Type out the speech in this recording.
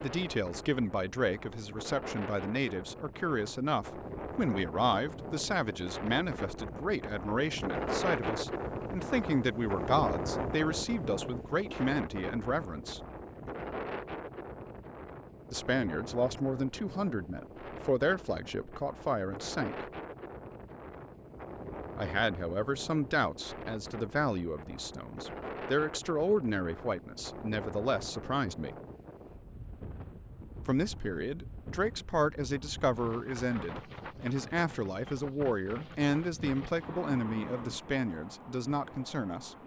The details given by Drake of his reception by the natives are curious enough. When we arrived, the savages manifested great admiration at the sight of us, and thinking that we were gods, they received us with great humanity and reverence. The Spaniards lost more than 200 men, for their flagship caught fire and sank. I had, however, some doubts as to the value of these stones. Their extraordinary whiteness nevertheless surprised me. From this period, Drake's part as a discoverer is ended, and his afterlife as a warrior and as the implacable enemy of the Spaniards does not concern us.